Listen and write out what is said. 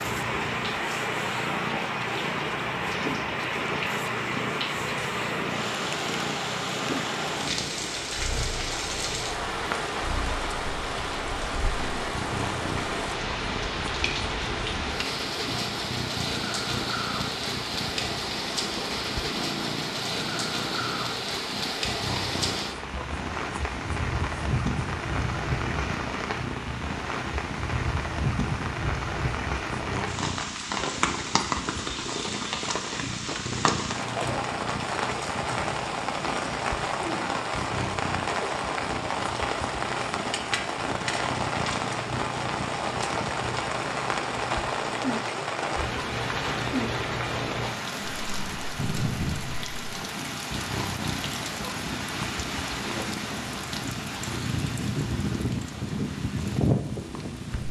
(no speech)